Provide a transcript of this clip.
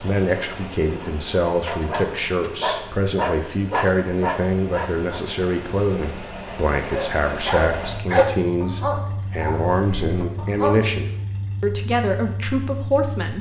Men extricated themselves from thick shirts. Presently few carried anything but their necessary clothing: blankets, haversacks, canteens, and arms and ammunition. Together, a troop of horsemen